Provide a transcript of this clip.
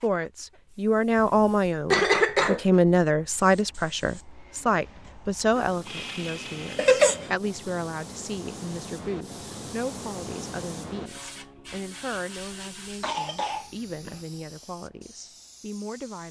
Florence, you are now all my own. There came another, slightest pressure. Slight, but so eloquent from those fingers. At least we are allowed to see in Mr. Booth no qualities other than these, and in her no imagination even of any other qualities. Be more divided